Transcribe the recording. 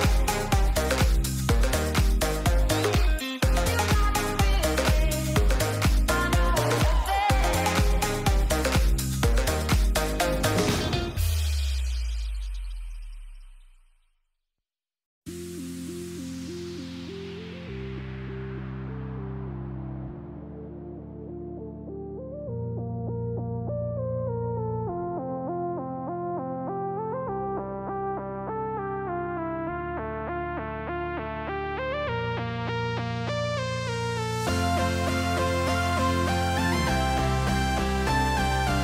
(no speech)